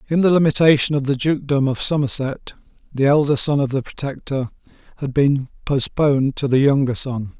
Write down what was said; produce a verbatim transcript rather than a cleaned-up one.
In the limitation of the Dukedom of Somerset, the elder son of the Protector had been postponed to the younger son.